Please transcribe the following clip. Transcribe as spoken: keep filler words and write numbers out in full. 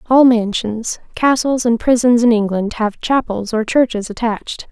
All mansions, castles, and prisons in England have chapels or churches attached.